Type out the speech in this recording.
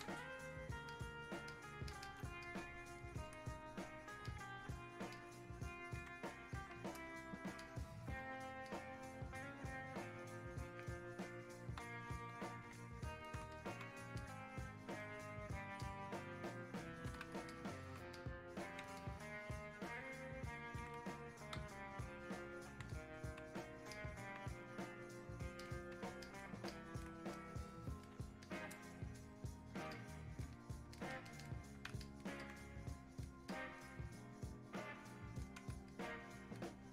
(no speech)